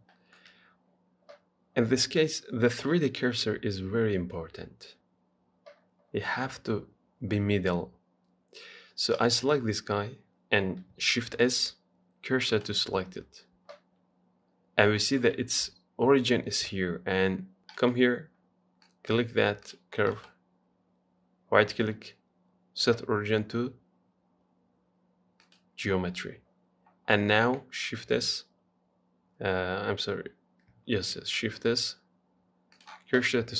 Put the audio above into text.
In this case, the 3D cursor is very important. You have to be middle. So I select this guy and Shift S, cursor to select it. And we see that its origin is here, and come here, click that curve, right click, set origin to geometry. And now Shift S, Shift S, cursor to